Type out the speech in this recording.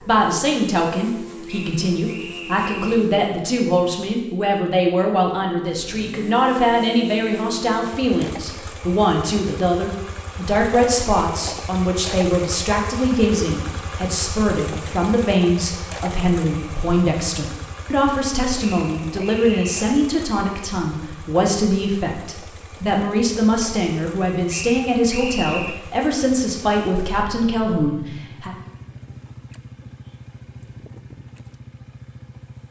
By the same token," he continued, "I conclude that the two horsemen, whoever they were while under this tree, could not have had any very hostile feelings, the one to the other. The dark red spots on which they were distractedly gazing had spurted from the veins of Henry Poindexter." Offer's testimony, delivered in a semi-Teutonic tongue, was to the effect that Maurice the mustanger, who had been staying at his hotel ever since his fight with Captain Calhoun,